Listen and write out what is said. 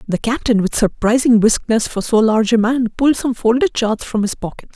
The captain, with surprising briskness for so large a man, pulled some folded charts from his pockets.